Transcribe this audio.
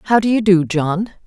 How do you do, John?